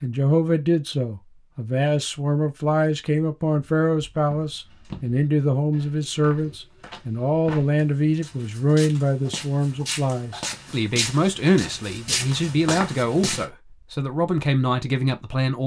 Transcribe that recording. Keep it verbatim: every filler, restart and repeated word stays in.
And Jehovah did so. A vast swarm of flies came upon Pharaoh's palace and into the homes of his servants, and all the land of Egypt was ruined by the swarms of flies. Leah begged most earnestly that he should be allowed to go also, so that Robin came nigh to giving up the plan